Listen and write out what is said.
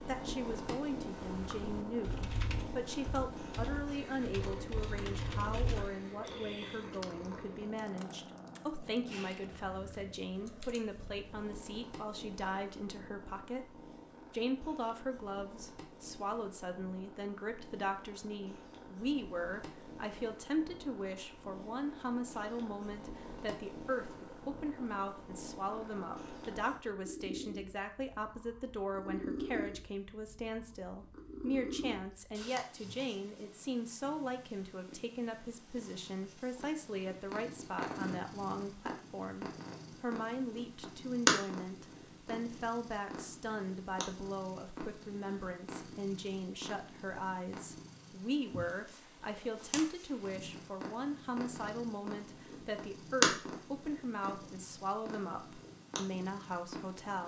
That she was going to him Jane knew, but she felt utterly unable to arrange how or in what way her going could be managed. "Oh, thank you, my good fellow," said Jane, putting the plate on the seat while she dived into her pocket. Jane pulled off her gloves, swallowed suddenly, then gripped the doctor's knee. "We were. I feel tempted to wish for one homicidal moment that the earth would open her mouth and swallow them up." The doctor was stationed exactly opposite the door when her carriage came to a standstill. Mere chance, and yet to Jane it seemed so like him to have taken up his position precisely at the right spot on that long platform. Her mind leaped to enjoyment, then fell back stunned by the blow of quick remembrance, and Jane shut her eyes. "We were. I feel tempted to wish for one homicidal moment that the earth would open her mouth and swallow them up." Mena House Hotel.